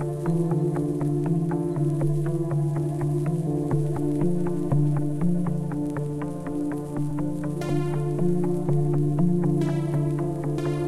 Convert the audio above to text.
(no speech)